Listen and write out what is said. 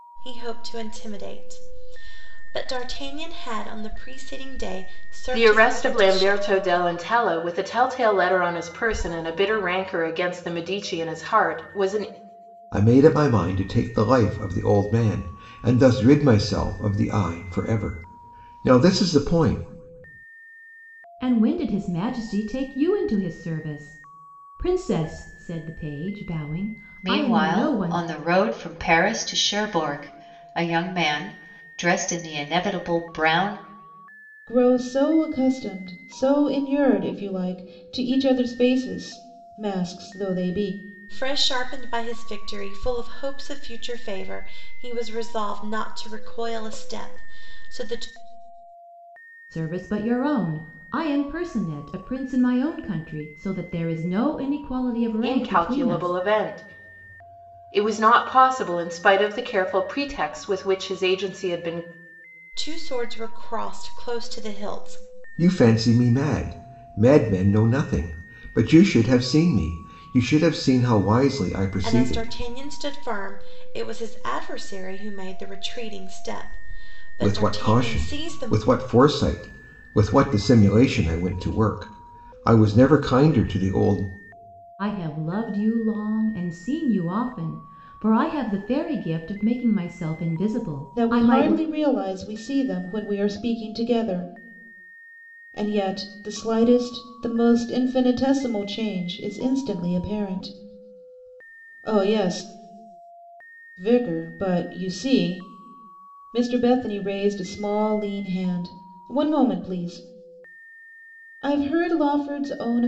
he hoped to intimidate. But D'Artagnan had, on the preceding day, the arrest of Lamberto del Antella, with a telltale letter on his person and a bitter rancor against the Medici in his heart, was an... I made up my mind to take the life of the old man, and thus rid myself of the eye for ever. Now this is the point. And when did his Majesty take you into his service? Princess, said the page, bowing. Meanwhile, on the road from Paris to Cherbourg, a young man, dressed in the inevitable brown, grows so accustomed, so inured, if you like, to each other's faces, masks though they be. Fresh sharpened by his victory, full of hopes of future favor, he was resolved not to recoil a step. So the service but your own. I am Percinet, a prince in my own country, so that there is no inequality of rank. Incalculable event. It was not possible, in spite of the careful pretexts with which his agency had been... Two swords were crossed close to the hilts. You fancy me mad. Madmen know nothing. But you should have seen me. You should have seen how wisely I proceeded. And as D'Artagnan stood firm, it was his adversary who made the retreating step. But with what caution, with what foresight, with what dissimulation I went to work. I was never kinder to the old... I have loved you long and seen you often, for I have the fairy gift of making myself invisible. That we hardly realize we see them when we are speaking together. And yet the slightest, the most infinitesimal change is instantly apparent. Oh yes, Vicar, but you see... Mr. Bethany raised a small, lean hand. One moment, please. I've heard Lawford's own